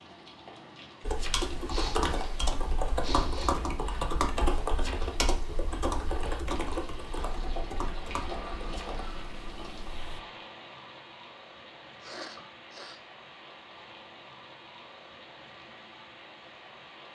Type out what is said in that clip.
(no speech)